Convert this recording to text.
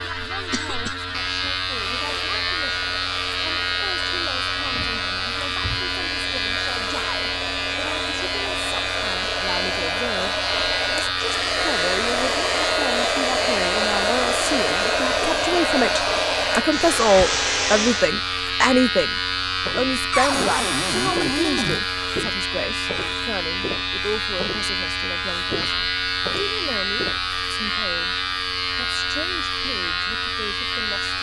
From it. I confess all, everything, anything. I'll only spend that. Do not accuse me, said his grace, turning with awful impressiveness to that young person. Do you know me? Some page. That strange page with the face of the lost